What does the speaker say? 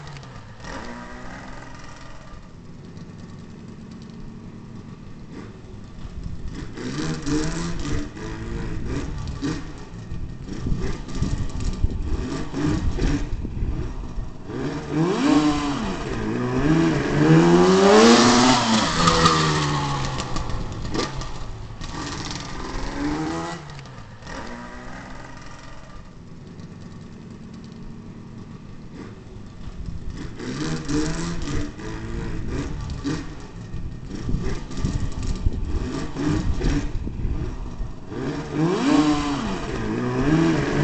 (no speech)